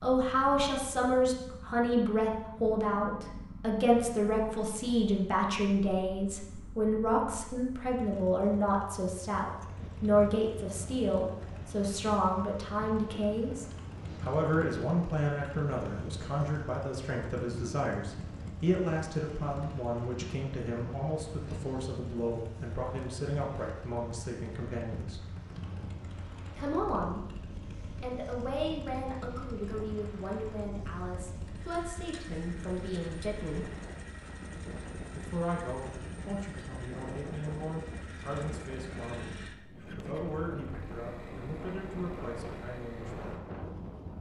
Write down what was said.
Oh, how shall summer's honey breath hold out against the wreckful siege of battering days, when rocks impregnable are not so stout, nor gates of steel so strong, but time decays? However, as one plan after another was conjured by the strength of his desires, he at last hit upon one which came to him almost with the force of a blow, and brought him sitting upright among his sleeping companions. Come on. And away ran Uncle Wiggily with Wonderland Alice, who had saved him from being bitten. Before I go, won't you tell me you don't hate me anymore? Tarzan's face climbed. Without a word, he picked her up and looked at her to replace her hanging in the shore.